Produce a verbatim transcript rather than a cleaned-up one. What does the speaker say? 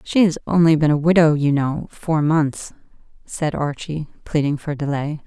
She has only been a widow, you know, four months, said Archie, pleading for delay.